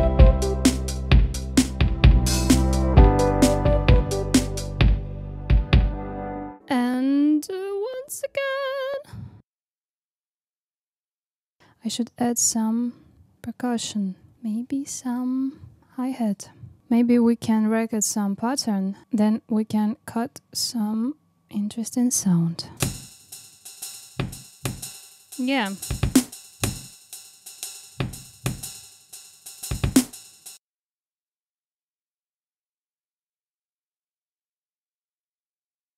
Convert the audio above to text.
And once again, I should add some percussion, maybe some hi-hat. Maybe we can record some pattern, then we can cut some interesting sound. Yeah.